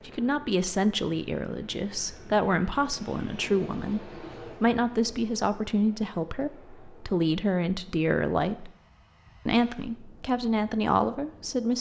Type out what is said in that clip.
She could not be essentially irreligious. That were impossible in a true woman. Might not this be his opportunity to help her? To lead her into dearer light? Anthony. Captain Anthony Oliver, said Miss